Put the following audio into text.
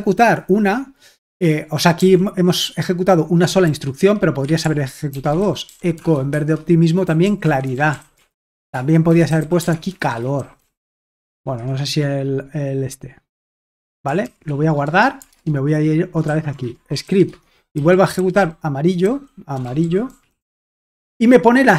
ejecutar una, o sea, aquí hemos ejecutado una sola instrucción, pero podrías haber ejecutado dos. Eco, en vez de optimismo, también claridad. También podrías haber puesto aquí calor. Bueno, no sé si ¿vale? Lo voy a guardar y me voy a ir otra vez aquí. Script. Y vuelvo a ejecutar amarillo. Y me pone la